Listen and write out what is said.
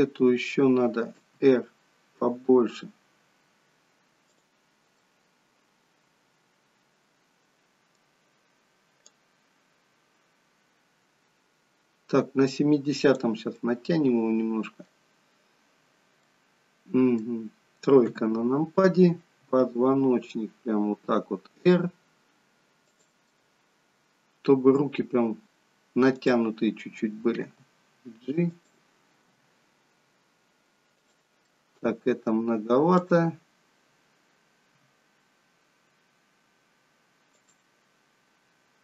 Эту еще надо R побольше. Так, на 70-м сейчас натянем его немножко. Угу. Тройка на нампаде. Позвоночник прям вот так вот R. Чтобы руки прям натянутые чуть-чуть были. G. Так, это многовато.